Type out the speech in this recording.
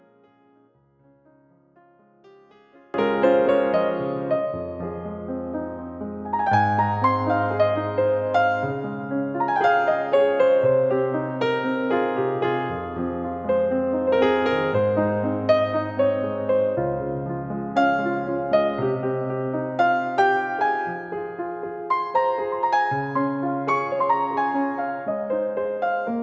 (no speech)